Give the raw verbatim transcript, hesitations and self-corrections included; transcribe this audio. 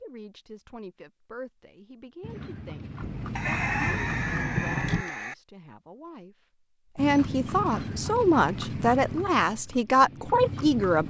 he reached his twenty-fifth birthday, he began to think that it would be nice to have a wife. And he thought so much that at last he got quite eager about